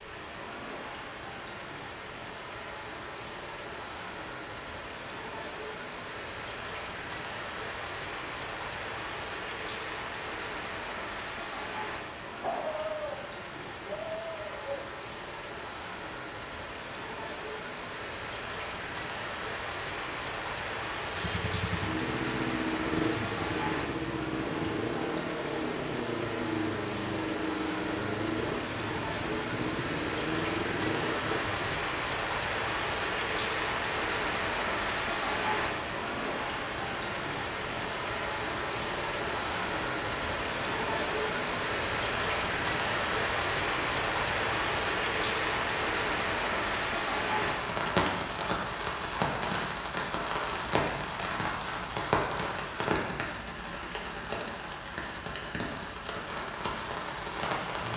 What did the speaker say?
(no speech)